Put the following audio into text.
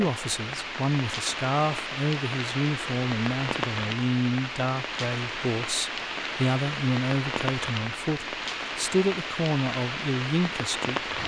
Two officers, one with a scarf over his uniform and mounted on a lean, dark grey horse, the other in an overcoat and on foot, stood at the corner of Ilyinka Street